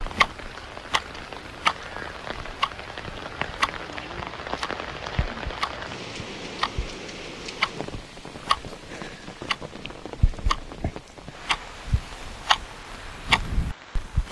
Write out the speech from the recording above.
(no speech)